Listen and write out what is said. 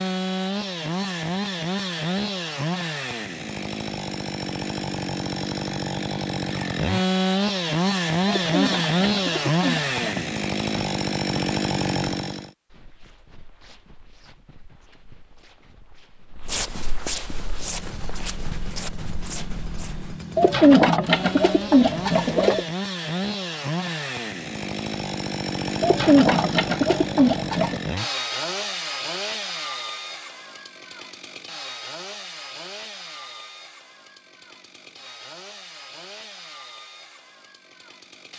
(no speech)